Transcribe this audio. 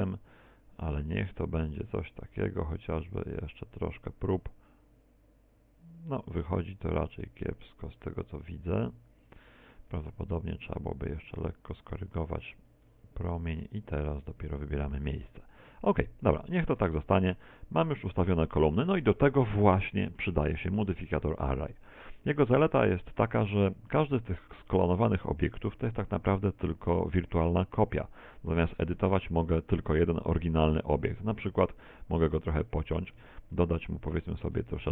ale niech to będzie coś takiego, chociażby jeszcze troszkę prób. No, wychodzi to raczej kiepsko z tego, co widzę. Prawdopodobnie trzeba byłoby jeszcze lekko skorygować promień i teraz dopiero wybieramy miejsce. Ok, dobra, niech to tak zostanie. Mam już ustawione kolumny, no i do tego właśnie przydaje się modyfikator Array. Jego zaleta jest taka, że każdy z tych sklonowanych obiektów to jest tak naprawdę tylko wirtualna kopia. Zamiast edytować mogę tylko jeden oryginalny obiekt. Na przykład mogę go trochę pociąć, dodać mu, powiedzmy sobie, troszeczkę